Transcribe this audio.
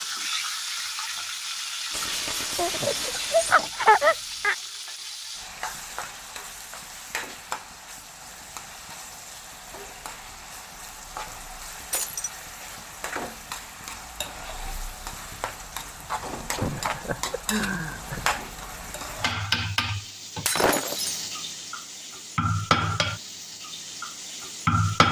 (no speech)